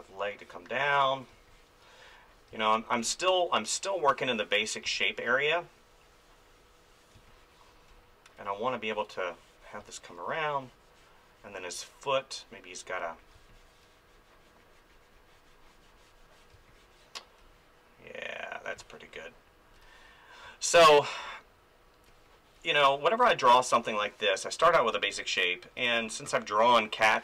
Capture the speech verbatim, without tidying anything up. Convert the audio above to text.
the leg to come down. You know, I'm, I'm still I'm still working in the basic shape area, and I want to be able to have this come around, and then his foot, maybe he's got a, yeah, that's pretty good. So, you know, whenever I draw something like this, I start out with a basic shape, and since I've drawn cats